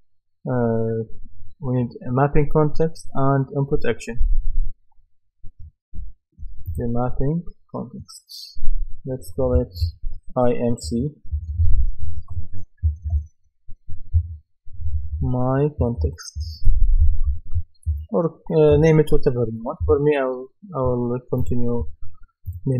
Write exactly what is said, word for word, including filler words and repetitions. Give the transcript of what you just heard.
uh, we need a mapping context and input action. The mapping context, let's call it I M C. My context, or uh, name it whatever you want. For me, I will, I will continue naming